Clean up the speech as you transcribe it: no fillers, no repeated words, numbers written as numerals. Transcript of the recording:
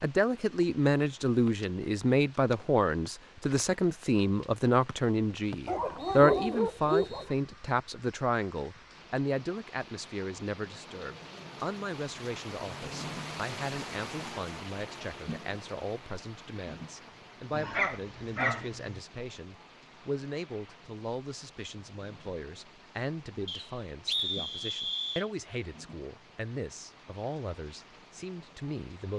A delicately managed allusion is made by the horns to the second theme of the Nocturne in G. There are even 5 faint taps of the triangle, and the idyllic atmosphere is never disturbed. On my restorations office, I had an ample fund in my exchequer to answer all present demands, and by a provident and industrious anticipation, was enabled to lull the suspicions of my employers and to bid defiance to the opposition. I'd always hated school, and this, of all others, seemed to me the most